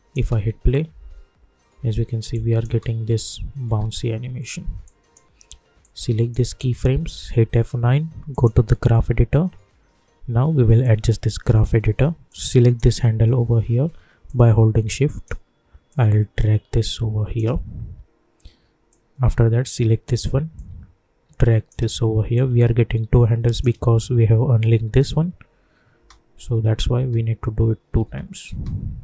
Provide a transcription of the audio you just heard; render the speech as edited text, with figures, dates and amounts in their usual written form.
If I hit play, as we can see, we are getting this bouncy animation. Select this keyframes, hit F9, go to the graph editor. Now we will adjust this graph editor. Select this handle over here by holding shift. I'll drag this over here. After that, select this one, drag this over here. We are getting 2 handles because we have unlinked this one, so that's why we need to do it 2 times.